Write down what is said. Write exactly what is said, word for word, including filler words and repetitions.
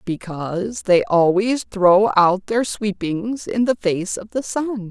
because they always throw out their sweepings in the face of the sun.